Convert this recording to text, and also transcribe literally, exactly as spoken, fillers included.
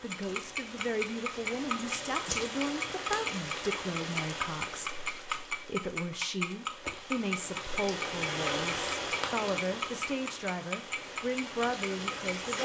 The ghost of the very beautiful woman whose statue adorns the fountain," declared Mary Cox. "If it were she, in a sepulchral voice." Oliver, the stage driver, grinned broadly as he closed the door.